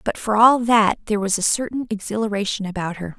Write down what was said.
But for all that, there was a certain exhilaration about her.